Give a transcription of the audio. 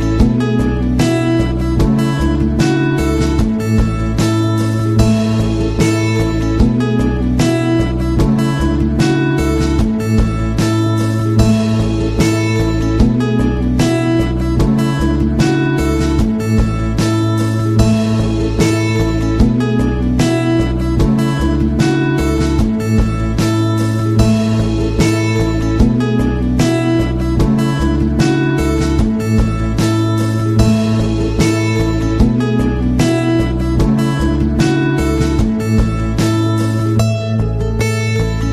(no speech)